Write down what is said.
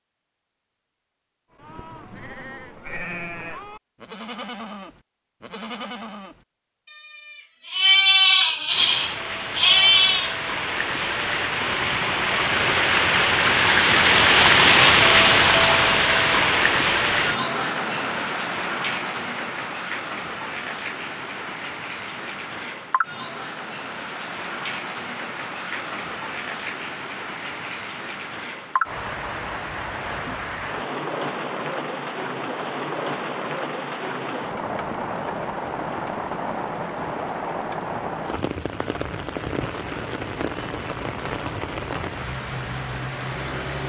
(no speech)